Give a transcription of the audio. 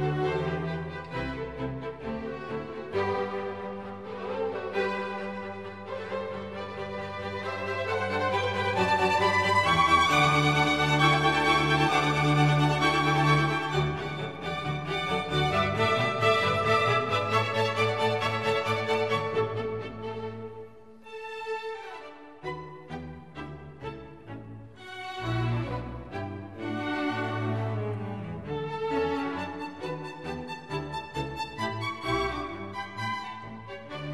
(no speech)